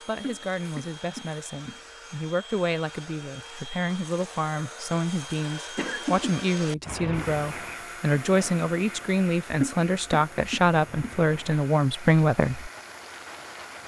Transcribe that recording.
But his garden was his best medicine, and he worked away like a beaver, preparing his little farm, sowing his beans, watching eagerly to see them grow, and rejoicing over each green leaf and slender stalk that shot up and flourished in the warm spring weather.